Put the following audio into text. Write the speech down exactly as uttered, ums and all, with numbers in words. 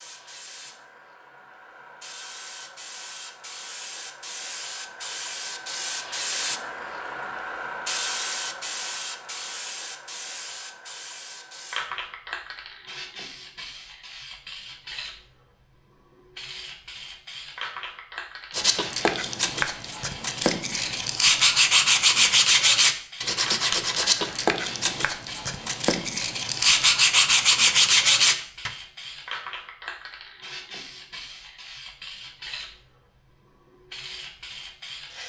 (no speech)